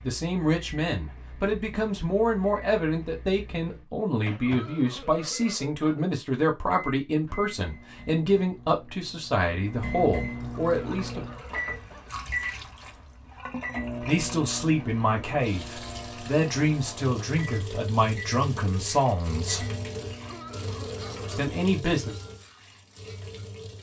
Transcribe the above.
the same rich men, but it becomes more and more evident that they can only be of use by ceasing to administer their property in person and giving up to society the whole, or at least They still sleep in my cave. Their dream still drinketh at my drunken songs. Than any business.